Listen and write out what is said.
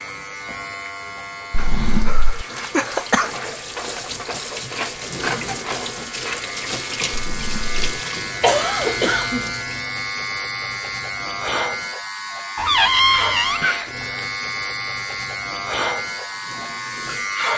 (no speech)